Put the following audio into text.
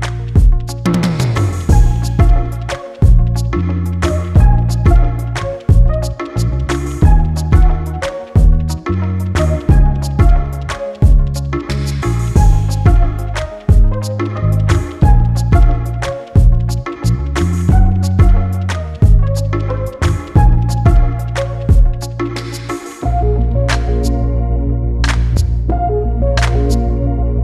(no speech)